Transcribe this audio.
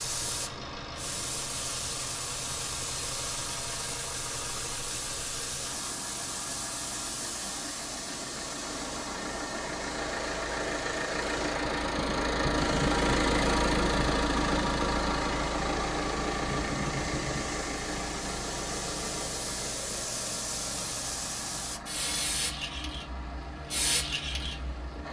(no speech)